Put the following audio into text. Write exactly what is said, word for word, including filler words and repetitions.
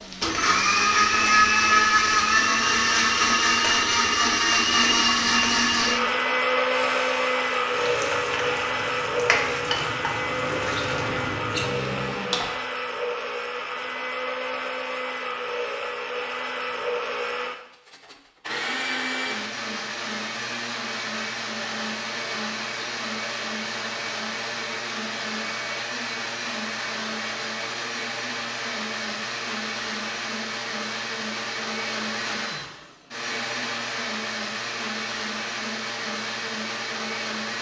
(no speech)